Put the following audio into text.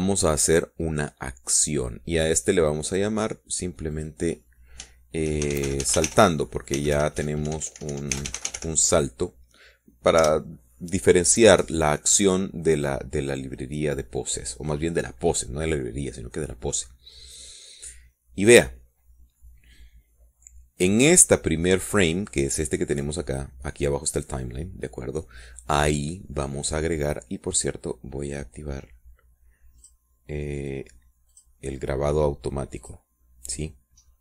vamos a hacer una acción y a este le vamos a llamar simplemente saltando, porque ya tenemos un salto para diferenciar la acción de la librería de poses, o más bien de la pose, no de la librería, sino que de la pose. Y vea, en esta primer frame, que es este que tenemos acá, aquí abajo está el timeline, ¿de acuerdo? Ahí vamos a agregar, y por cierto, voy a activar el grabado automático, ¿sí?